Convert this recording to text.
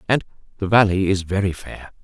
and the valley is very fair.